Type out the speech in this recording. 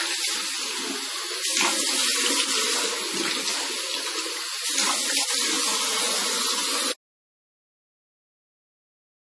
(no speech)